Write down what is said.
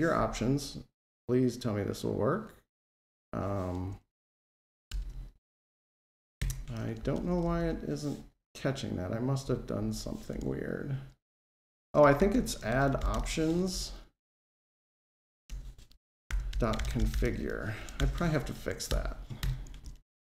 your options. Please tell me this will work. I don't know why it isn't catching that. I must have done something weird. Oh, I think it's add options .configure. I probably have to fix that.